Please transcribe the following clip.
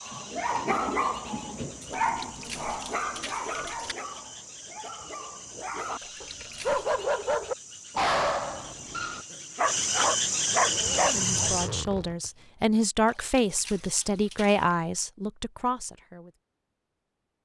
His broad shoulders, and his dark face with the steady gray eyes looked across at her with